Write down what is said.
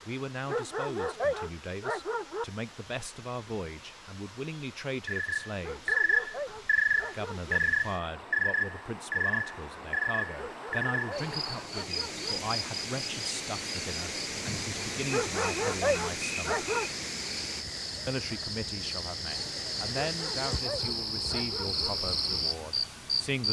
We were now disposed, continued Davis, to make the best of our voyage, and would willingly trade here for slaves. The governor then inquired what were the principal articles of their cargo. Then I will drink a cup with you, for I had wretched stuff for dinner, and it is beginning to lie heavy on my stomach. Military committees shall have met, and then doubtless you will receive your proper reward, seeing that